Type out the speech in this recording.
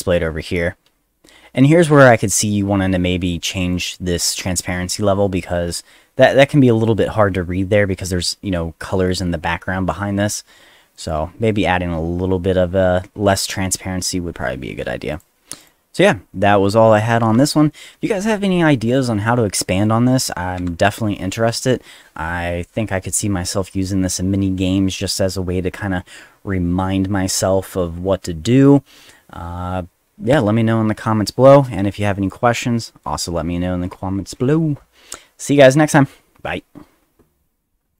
displayed over here. And here's where I could see you wanting to maybe change this transparency level, because that can be a little bit hard to read there because there's, you know, colors in the background behind this. So maybe adding a little bit of less transparency would probably be a good idea. So yeah, that was all I had on this one. If you guys have any ideas on how to expand on this, I'm definitely interested. I think I could see myself using this in mini games just as a way to kind of remind myself of what to do. Yeah, let me know in the comments below. And if you have any questions, also let me know in the comments below. See you guys next time. Bye.